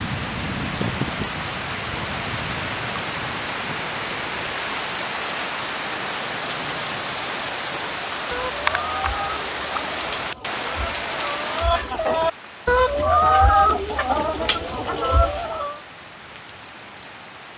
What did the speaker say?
(no speech)